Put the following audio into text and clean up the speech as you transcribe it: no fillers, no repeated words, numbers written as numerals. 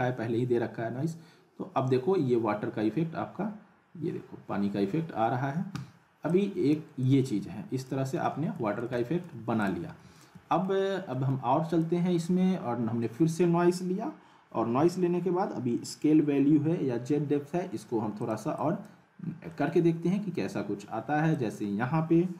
है, पहले ही दे रखा है नॉइस। तो अब देखो ये वाटर का इफेक्ट आपका, ये देखो पानी का इफेक्ट आ रहा है। अभी एक ये चीज़ है, इस तरह से आपने वाटर का इफेक्ट बना लिया। अब हम और चलते हैं इसमें, और हमने फिर से नॉइस लिया, और नॉइस लेने के बाद अभी स्केल वैल्यू है या जेड डेप्थ है, इसको हम थोड़ा सा और करके देखते हैं कि कैसा कुछ आता है। जैसे यहाँ पे